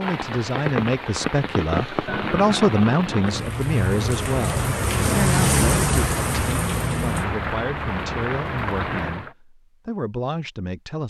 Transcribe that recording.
only to design and make the specula, but also the mountings of the mirrors as well. Required for material and workmen. They were obliged to make telescopes